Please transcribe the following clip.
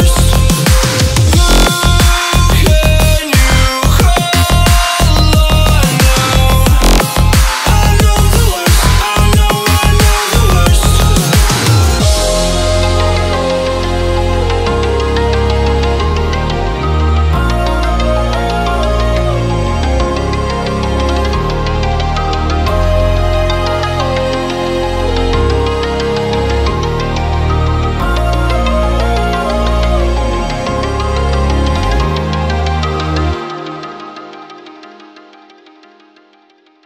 (no speech)